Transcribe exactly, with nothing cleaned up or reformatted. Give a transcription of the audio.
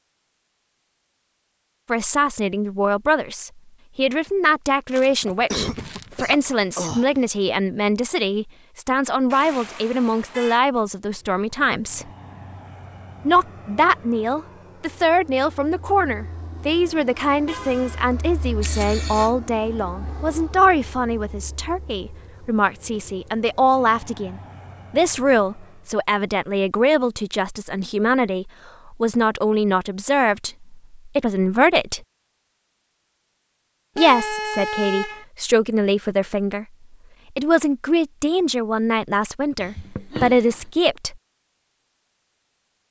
for assassinating the royal brothers. He had written that declaration which, for insolence, malignity and mendacity, stands unrivalled even amongst the libels of those stormy times. Not that Neil, the third Neil from the corner. These were the kind of things Aunt Izzy was saying all day long. "Wasn't Dorry funny with his turkey?" remarked Cece, and they all laughed again. This rule, so evidently agreeable to justice and humanity, was not only not observed, it was inverted. "Yes," said Katy, stroking a leaf with her finger. "It was in great danger one night last winter, but it escaped."